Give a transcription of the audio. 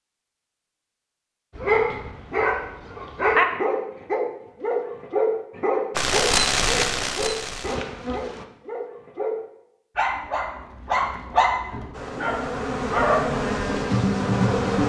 (no speech)